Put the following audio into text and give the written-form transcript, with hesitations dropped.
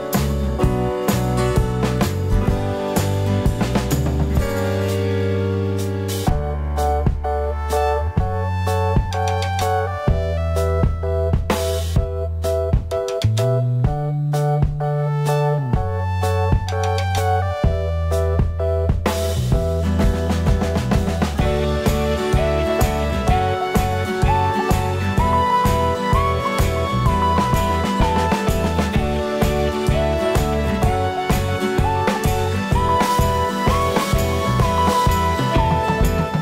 (no speech)